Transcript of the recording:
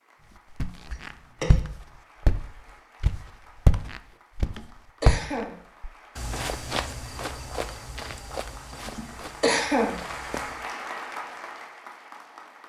(no speech)